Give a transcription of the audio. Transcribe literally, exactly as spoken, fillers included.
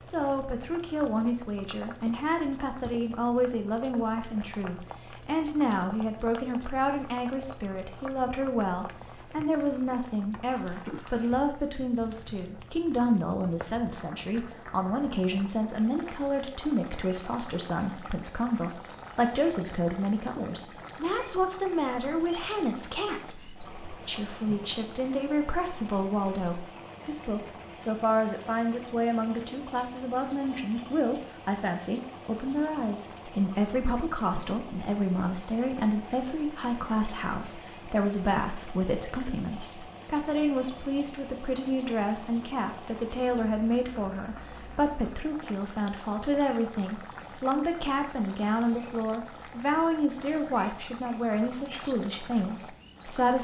So Petruchio won his wager, and had in Catherine always a loving wife and true; and now he had broken her proud and angry spirit he loved her well, and there was nothing ever but love between those two. King Domnall in the seventh century on one occasion sent a many coloured tunic to his foster son, Prince Congal, like Joseph's coat of many colours. "That's what's the matter with Hannah's cat," cheerfully chipped in the irrepressible Waldo. This book, so far as it finds its way among the two classes above mentioned, will, I fancy, open their eyes. In every public hostel, in every monastery, and in every high-class house, there was a bath with its accompaniments. Catherine was pleased with the pretty new dress and cap that the tailor had made for her, but Petruchio found fault with everything, flung the cap and gown on the floor, vowing his dear wife should not wear any such foolish things. Satisfied